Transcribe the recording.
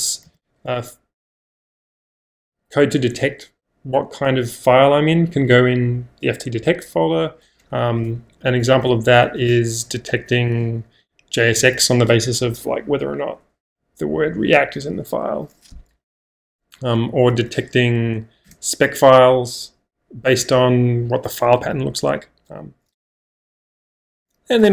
code to detect what kind of file I'm in can go in the ftdetect folder. An example of that is detecting JSX on the basis of like whether or not the word React is in the file, or detecting spec files based on what the file pattern looks like. And then